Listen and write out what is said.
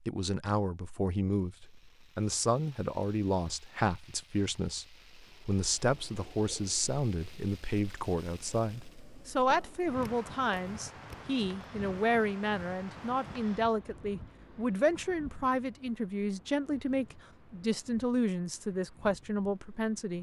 It was an hour before he moved, and the sun had already lost half its fierceness when the steps of the horses sounded in the paved court outside. So at favorable times, he, in a wary manner and not indelicately, would venture in private interviews gently to make distant allusions to this questionable propensity.